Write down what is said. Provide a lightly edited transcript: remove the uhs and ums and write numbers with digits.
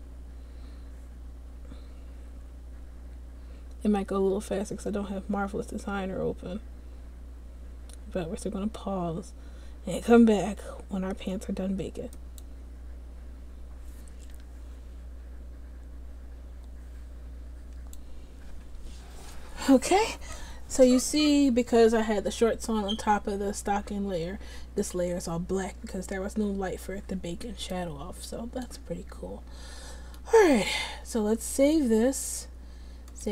It might go a little faster because I don't have Marvelous Designer open. But we're still going to pause and come back when our pants are done baking. Okay, so you see, because I had the shorts on top of the stocking layer, this layer is all black because there was no light for it to bake and shadow off, so that's pretty cool. Alright, so let's save this.